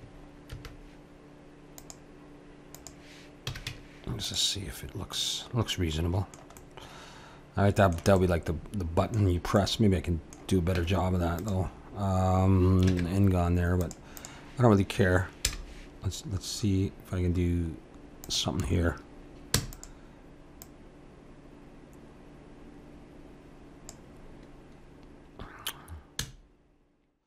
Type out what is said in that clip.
Let's just see if it looks reasonable. All right, that'll be like the button you press. Maybe I can do a better job of that though. End gone there, but I don't really care. Let's see if I can do something here.